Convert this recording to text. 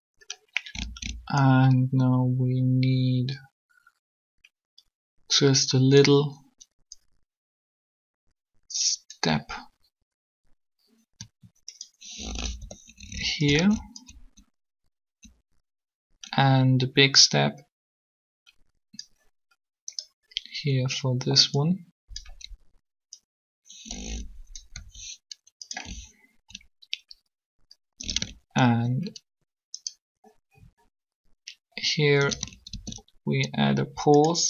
And now we need just a little step here and a big step here for this one. And here we add a pause